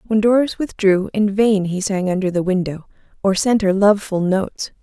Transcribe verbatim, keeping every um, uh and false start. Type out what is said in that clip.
When Doris withdrew, in vain he sang under the window, or sent her loveful notes.